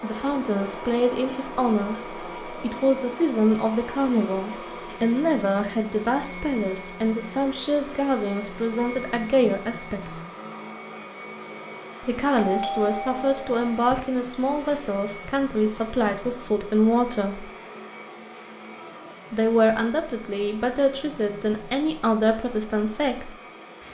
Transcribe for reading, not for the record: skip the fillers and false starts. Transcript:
The fountains played in his honor. It was the season of the carnival, and never had the vast palace and the sumptuous gardens presented a gayer aspect. The colonists were suffered to embark in a small vessel scantily supplied with food and water. They were undoubtedly better treated than any other Protestant sect,